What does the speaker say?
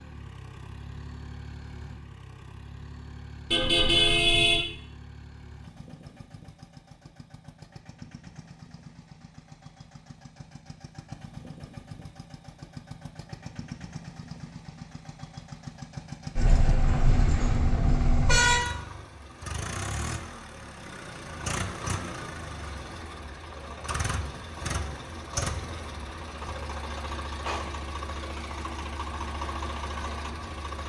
(no speech)